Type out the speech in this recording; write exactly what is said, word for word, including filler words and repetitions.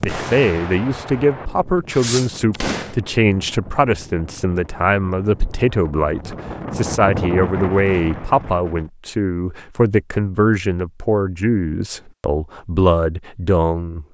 They say they used to give pauper children soup to change to Protestants in the time of the potato blight. Society over the way Papa went to for the conversion of poor Jews. Oh, blood, dung,